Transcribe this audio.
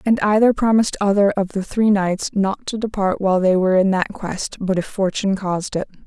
And either promised other of the 3 knights not to depart while they were in that quest, but if fortune caused it.